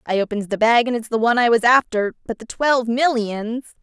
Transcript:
I opens the bag and it's the one I was after, but the 12 millions...